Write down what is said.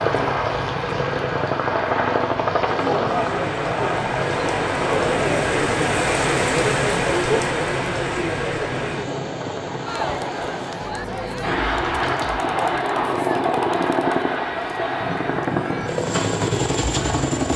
(no speech)